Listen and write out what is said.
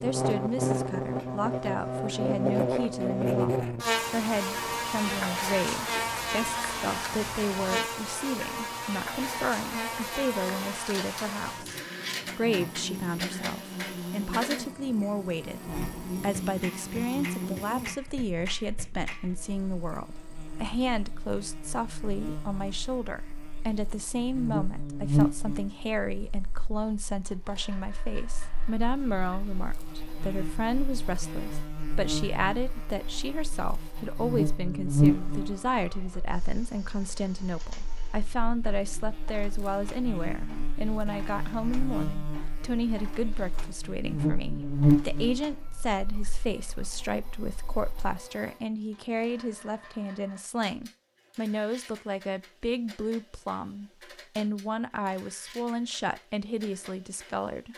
There stood Mrs. Cutter, locked out, for she had no key to the new lock, her head trembling with rage. Guests felt that they were receiving, not conferring, a favor when they stayed at her house. Graved she found herself, and positively more weighted, as by the experience of the lapse of the years she had spent in seeing the world. A hand closed softly on my shoulder, and at the same moment I felt something hairy and cologne-scented brushing my face. Madame Merle remarked that her friend was restless, but she added that she herself had always been consumed with the desire to visit Athens and Constantinople. I found that I slept there as well as anywhere, and when I got home in the morning, Tony had a good breakfast waiting for me. The agent said his face was striped with court plaster, and he carried his left hand in a sling. My nose looked like a big blue plum, and one eye was swollen shut and hideously discolored.